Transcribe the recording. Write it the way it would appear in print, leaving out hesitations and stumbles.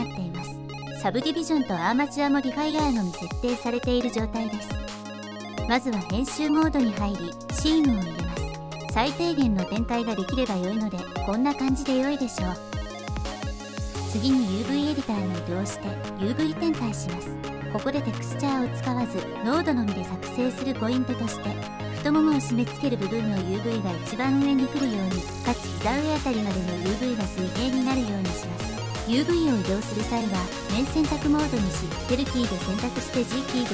なっています。サブディビジョンとアーマチュアもリファイアーのみ設定されている状態です。まずは編集モードに入り、シームを入れます。最低限の展開ができれば良いので、こんな感じで良いでしょう。次に UV エディターに移動して UV 展開します。ここでテクスチャーを使わずノードのみで作成するポイントとして、太ももを締め付ける部分の UV が一番上に来るように、かつ膝上あたりまでの UV が水平になるようにします。UV を移動する際は面選択モードにし、Lキーで選択して G キーで